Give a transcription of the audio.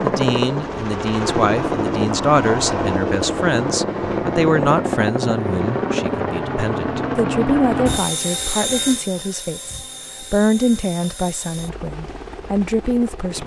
The dean and the dean's wife and the dean's daughters had been her best friends, but they were not friends on whom she could be dependent. The drooping leather visor partly concealed his face, burned and tanned by sun and wind, and dripping with perspiration.